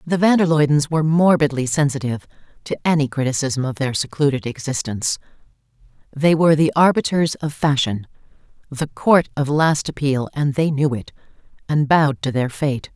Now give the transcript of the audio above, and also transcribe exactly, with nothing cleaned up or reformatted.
The van der Luydens were morbidly sensitive to any criticism of their secluded existence. They were the arbiters of fashion, the court of last appeal, and they knew it, and bowed to their fate.